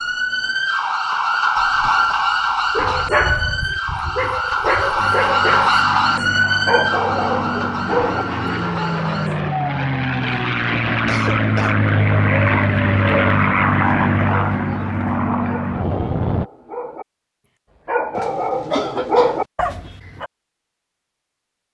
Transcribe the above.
(no speech)